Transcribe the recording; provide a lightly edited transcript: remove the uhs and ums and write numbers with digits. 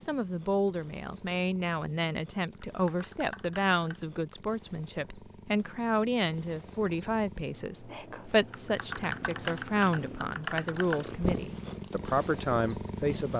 Some of the bolder males may now and then attempt to overstep the bounds of good sportsmanship and crowd in to 45 paces, but such tactics are frowned upon by the Rules Committee. The proper time, face about